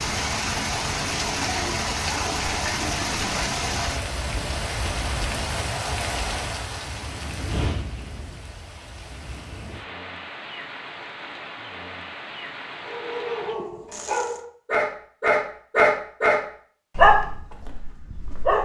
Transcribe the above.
(no speech)